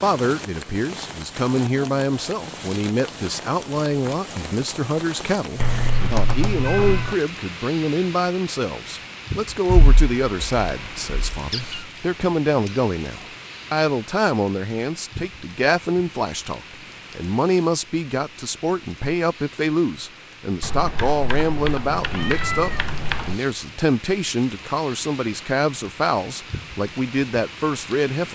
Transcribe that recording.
Father, it appears, was coming here by himself when he met this outlying lot of Mr. Hunter's cattle and thought he and old Crib could bring them in by themselves. "Let's go over to the other side," says Father. "They're coming down the gully now. Idle time on their hands take to gaffing and flash talk, and money must be got to sport and pay up if they lose, and the stock all rambling about and mixed up, and there's the temptation to collar somebody's calves or fowls like we did that first red heifer.